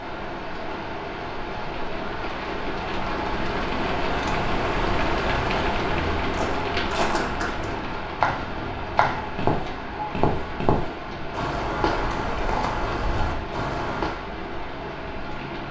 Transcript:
(no speech)